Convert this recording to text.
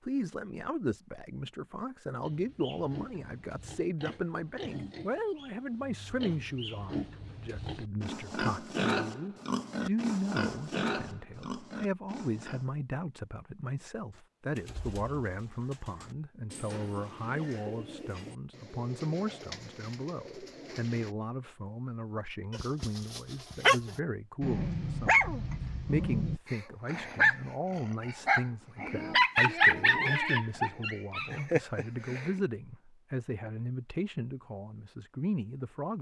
Please let me out of this bag, Mr. Fox, and I'll give you all the money I've got saved up in my bank. Well, I haven't my swimming shoes on, suggested Mr. Cockatoo. Do you know, said Pintail, I have always had my doubts about it myself. That is, the water ran from the pond and fell over a high wall of stones upon some more stones down below, and made a lot of foam and a rushing, gurgling noise that was very cool in the summer, making me think of ice cream and all nice things like that. Ice Day, Mr. and Mrs. Wibblewobble decided to go visiting, as they had an invitation to call on Mrs. Greenie, the frog